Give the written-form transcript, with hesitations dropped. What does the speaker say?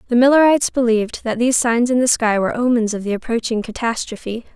The Millerites believed that these signs in the sky were omens of the approaching catastrophe.